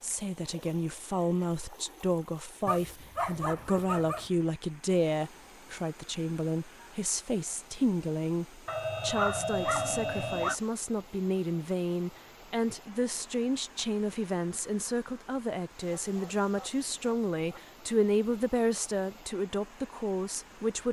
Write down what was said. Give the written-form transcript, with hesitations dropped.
Say that again, you foul-mouthed dog of Fife, and I'll gralloch you like a deer, cried the Chamberlain, his face tingling. Charles Dyke's sacrifice must not be made in vain, and this strange chain of events encircled other actors in the drama too strongly to enable the barrister to adopt the course which would